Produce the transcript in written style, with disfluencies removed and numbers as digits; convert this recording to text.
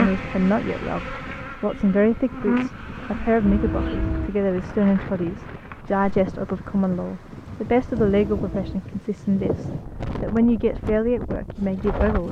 customers had not yet arrived, brought some very thick boots, a pair of knickerbockers, together with Stonehenge toddies, digest up of common law. The best of the legal profession consists in this, that when you get fairly at work you may give over